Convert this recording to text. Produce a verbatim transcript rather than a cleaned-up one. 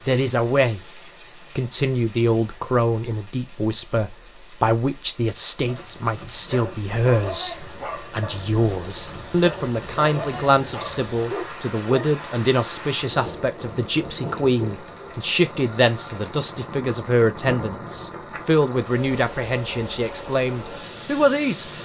There is a way," continued the old crone in a deep whisper, "by which the estates might still be hers, and yours." From the kindly glance of Sybil to the withered and inauspicious aspect of the gypsy queen, and shifted thence to the dusty figures of her attendants. Filled with renewed apprehension, she exclaimed, "Who are these?